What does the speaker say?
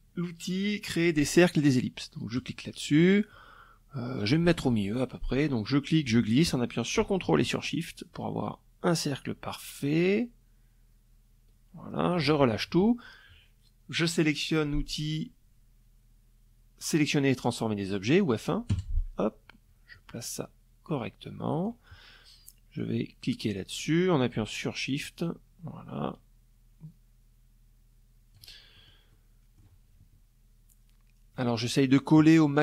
l'outil créer des cercles et des ellipses. Donc je clique là-dessus, je vais me mettre au milieu à peu près, donc je clique, je glisse en appuyant sur CTRL et sur SHIFT pour avoir un cercle parfait. Voilà, je relâche tout, je sélectionne l'outil sélectionner et transformer des objets, ou F1, hop, je place ça correctement, je vais cliquer là-dessus en appuyant sur SHIFT, voilà. Alors j'essaye de coller au maximum